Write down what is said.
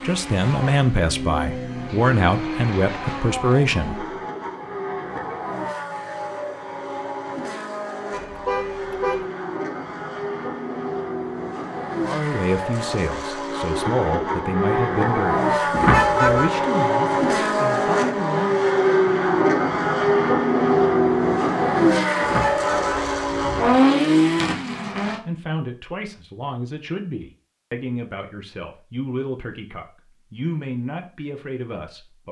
Just then, a man passed by, worn out and wet with perspiration. Far away a few sails, so small that they might have been birds. They reached and found it twice as long as it should be. Begging about yourself, you little turkey cock. You may not be afraid of us,